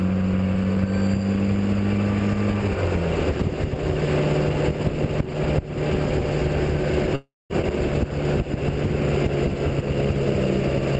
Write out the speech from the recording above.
(no speech)